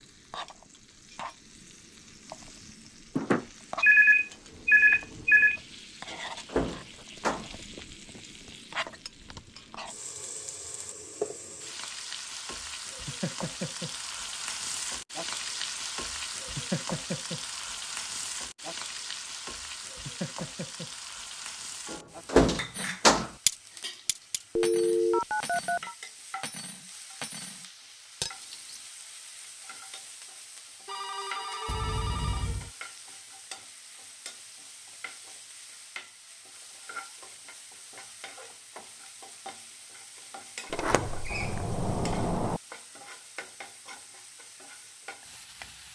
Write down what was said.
(no speech)